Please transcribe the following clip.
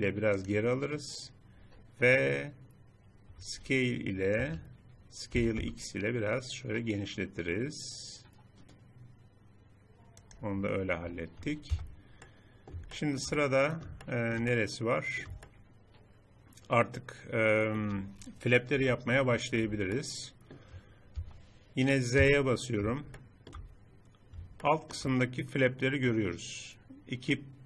biraz geri alırız ve Scale X ile biraz şöyle genişletiriz. Onu da öyle hallettik. Şimdi sırada neresi var? Artık flapleri yapmaya başlayabiliriz. Yine Z'ye basıyorum. Alt kısımdaki flapleri görüyoruz. İki